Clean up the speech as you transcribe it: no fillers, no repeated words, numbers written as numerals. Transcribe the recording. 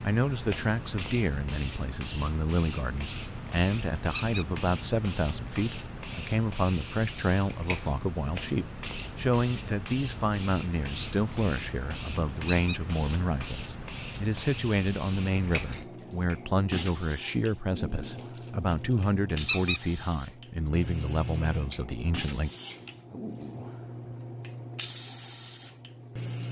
I noticed the tracks of deer in many places among the lily gardens, and at the height of about 7,000 feet, I came upon the fresh trail of a flock of wild sheep, showing that these fine mountaineers still flourish here above the range of Mormon rifles. It is situated on the main river, where it plunges over a sheer precipice about 240 feet high in leaving the level meadows of the ancient lake.